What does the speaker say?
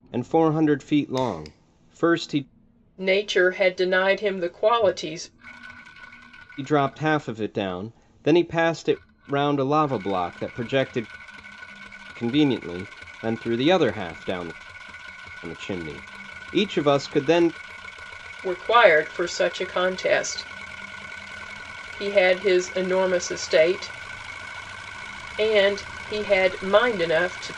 and 400 feet long. First, nature had denied him the qualities. He dropped half of it down. Then he passed it round a lava block that projected conveniently, and threw the other half down the chimney. Each of us could then required for such a contest. He had his enormous estate, and he had mind enough to